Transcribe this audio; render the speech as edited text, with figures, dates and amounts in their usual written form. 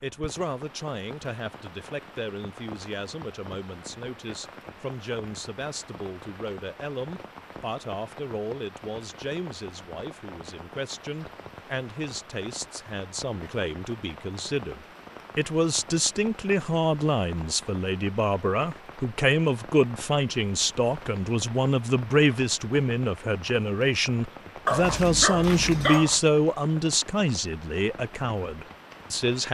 It was rather trying to have to deflect their enthusiasm at a moment's notice from Joan Sebastopol to Rhoda Elam, but after all it was James's wife who was in question, and his tastes had some claim to be considered. It was distinctly hard lines for Lady Barbara, who came of good fighting stock and was one of the bravest women of her generation, that her son should be so undisguisedly a coward.